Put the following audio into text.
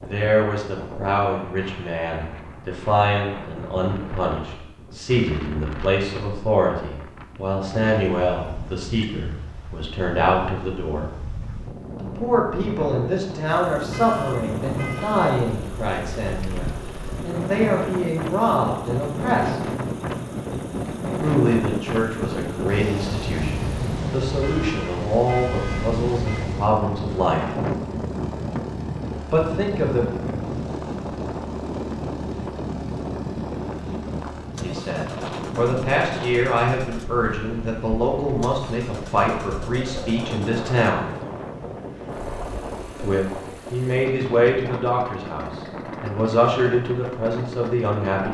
There was the proud rich man, defiant and unpunished, seated in the place of authority, while Samuel, the seeker, was turned out of the door. "The poor people in this town are suffering and dying," cried Samuel, "and they are being robbed and oppressed." Truly, the church was a great institution, the solution of all the puzzles and problems of life. But think of the... he said, "For the past year I have been urging that the local must make a fight for free speech in this town." He made his way to the doctor's house and was ushered into the presence of the unhappy